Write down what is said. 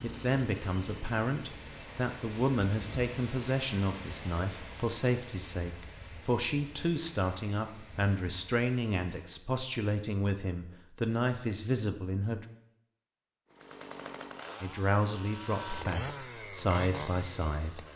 It then becomes apparent that the woman has taken possession of this knife for safety's sake, for she too starting up, and restraining and expostulating with him, the knife is visible in her drowsily dropped back, side by side.